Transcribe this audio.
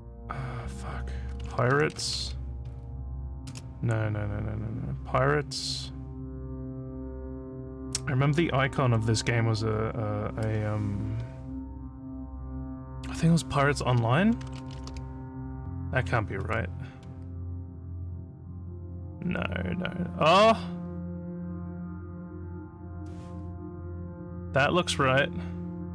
Fuck. Pirates. No. Pirates. I remember the icon of this game was I think it was Pirates Online? That can't be right. No. Oh! That looks right.